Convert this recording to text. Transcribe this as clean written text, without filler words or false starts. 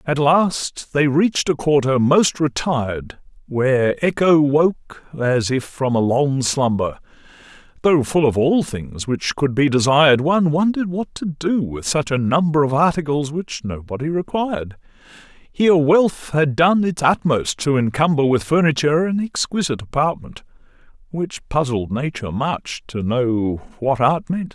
At last they reached a quarter most retired, where Echo woke as if from a long slumber. Though full of all things which could be desired, one wondered what to do with such a number of articles which nobody required. Here wealth had done its utmost to encumber with furniture an exquisite apartment, which puzzled nature much to know what art meant.